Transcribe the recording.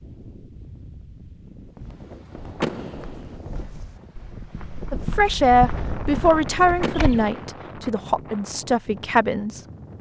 The fresh air before retiring for the night to the hot and stuffy cabins.